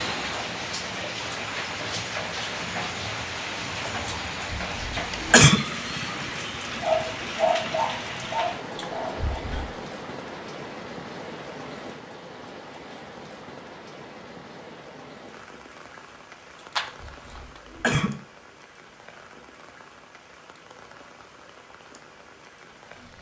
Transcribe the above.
(no speech)